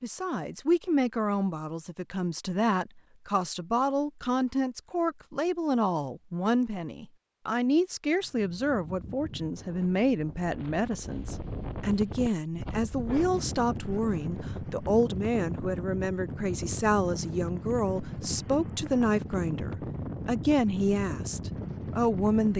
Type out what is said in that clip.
Besides, we can make our own bottles if it comes to that. Cost of bottle, contents, cork, label and all, 1 penny. I need scarcely observe what fortunes have been made in patent medicines." And again, as the wheels stopped whirring, the old man who had remembered Crazy Sal as a young girl spoke to the knife grinder. Again he asked: "Oh, woman,